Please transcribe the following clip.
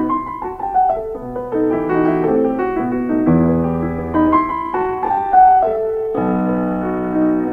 (no speech)